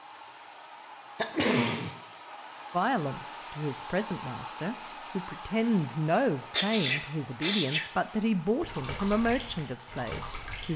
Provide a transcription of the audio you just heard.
Violence to his present master, who pretends no claim to his obedience, but that he bought him from a merchant of slaves,